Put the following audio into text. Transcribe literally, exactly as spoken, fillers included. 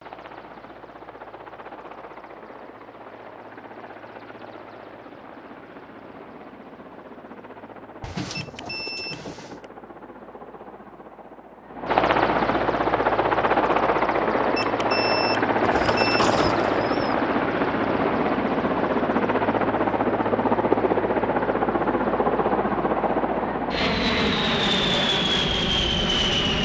(no speech)